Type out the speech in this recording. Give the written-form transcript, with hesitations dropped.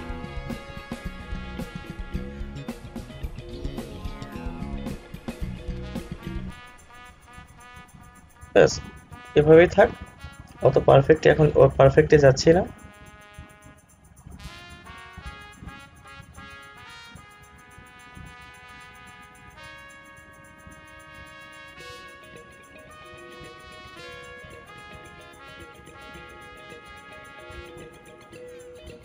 ব্যাস এভাবেই থাক, অত পারফেক্ট এখন পারফেক্টে যাচ্ছি না।